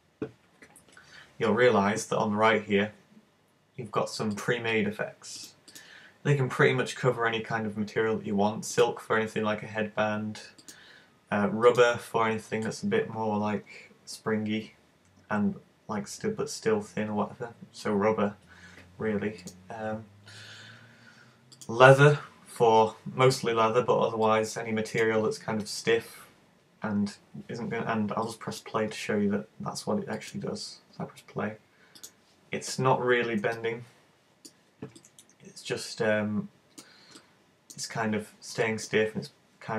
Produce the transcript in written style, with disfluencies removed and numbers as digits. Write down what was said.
you'll realise that on the right here you've got some pre-made effects. They can pretty much cover any kind of material that you want. Silk for anything like a headband, rubber for anything that's a bit more like springy and like still thin or whatever, so rubber really. Leather for mostly leather, but otherwise any material that's kind of stiff and isn't going to, and I'll just press play to show you that that's what it actually does. So I press play. It's not really bending, it's just it's kind of staying stiff and it's kind